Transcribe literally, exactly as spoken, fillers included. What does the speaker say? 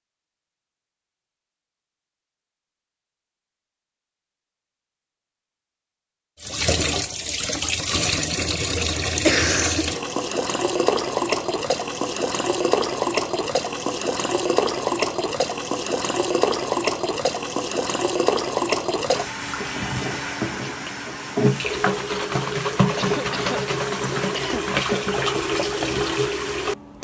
(no speech)